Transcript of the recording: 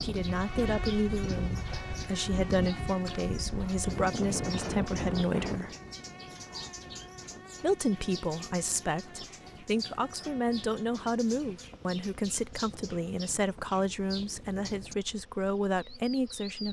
She did not get up and leave the room, as she had done in former days when his abruptness or his temper had annoyed her. Milton people, I suspect, think Oxford men don't know how to move, one who can sit comfortably in a set of college rooms and let his riches grow without any exertion of